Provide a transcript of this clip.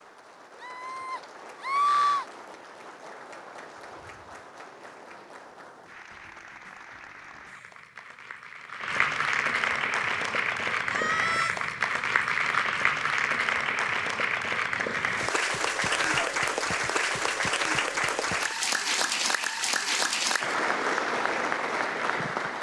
(no speech)